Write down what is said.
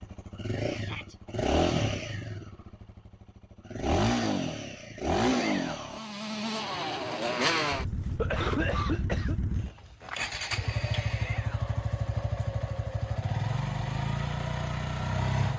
(no speech)